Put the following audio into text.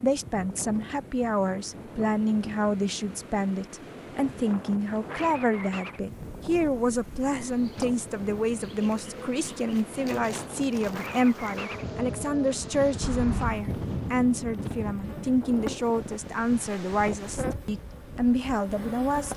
They spent some happy hours planning how they should spend it and thinking how clever they had been. Here was a pleasant taste of the ways of the most Christian and civilized city of the empire. Alexander's church is on fire, answered Philemon, thinking the shortest answer the wisest. And beheld that in a vast